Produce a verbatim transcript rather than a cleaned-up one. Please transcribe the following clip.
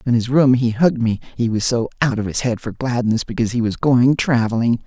In his room, he hugged me. He was so out of his head for gladness because he was going traveling.